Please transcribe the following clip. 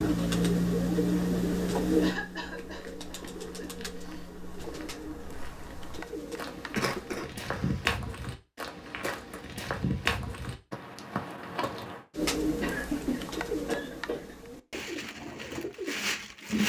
(no speech)